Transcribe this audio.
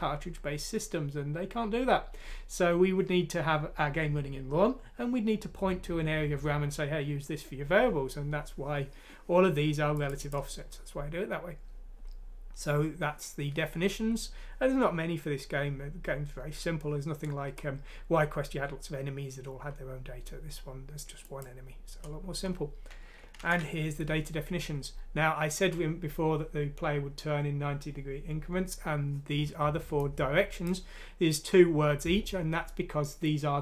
cartridge-based systems, and they can't do that. So we would need to have our game running in ROM, and we'd need to point to an area of RAM and say, hey, use this for your variables, and that's why all of these are relative offsets. That's why I do it that way. So that's the definitions, and there's not many for this game. The game's very simple. There's nothing like WireQuest. You had lots of enemies that all had their own data. This one, there's just one enemy, so a lot more simple. And here's the data definitions. Now, I said before that the player would turn in 90-degree increments, and these are the 4 directions. There's 2 words each, and that's because these are